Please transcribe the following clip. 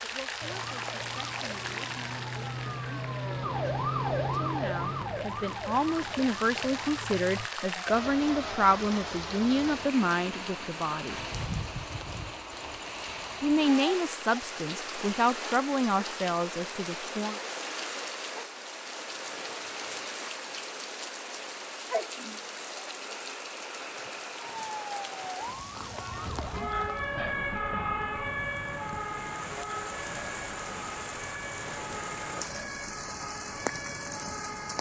has been almost universally considered as governing the problem of the union of the mind with the body. We may name a substance without troubling ourselves as to the form.